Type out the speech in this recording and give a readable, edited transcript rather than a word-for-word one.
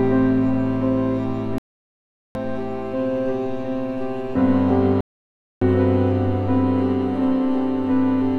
(no speech)